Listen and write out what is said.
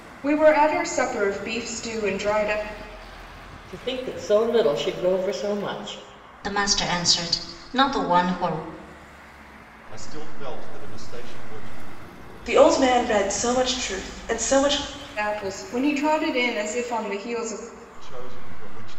We were at our supper of beef stew and dried up. To think that so little should go for so much. The master answered, not the one who... I still felt the devastation would... The old man read so much truth and so much apples when he trotted in as if on the heels of...